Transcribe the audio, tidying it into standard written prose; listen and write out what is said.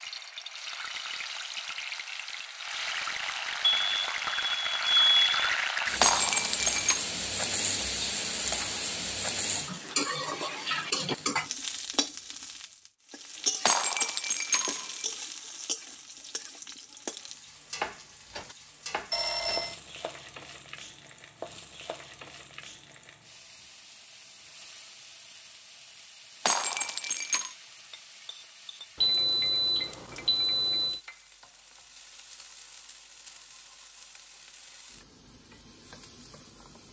(no speech)